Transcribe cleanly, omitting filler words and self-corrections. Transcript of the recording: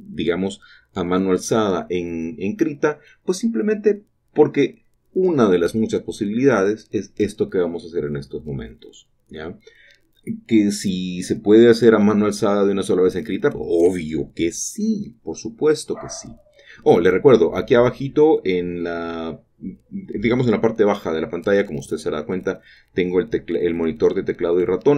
digamos, a mano alzada en Krita, pues simplemente porque una de las muchas posibilidades es esto que vamos a hacer en estos momentos, ¿ya? Que si se puede hacer a mano alzada de una sola vez en Krita, obvio que sí, por supuesto que sí. Le recuerdo, aquí abajito en la parte baja de la pantalla, como usted se da cuenta, tengo el monitor de teclado y ratón.